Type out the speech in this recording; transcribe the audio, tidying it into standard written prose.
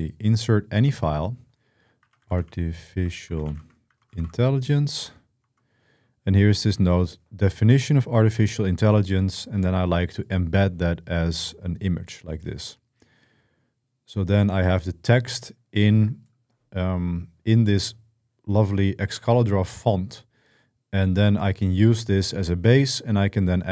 insert any file, artificial intelligence. And here's this note, definition of artificial intelligence. And then I like to embed that as an image like this. So then I have the text in this lovely Excalidraw font. And then I can use this as a base, and I can then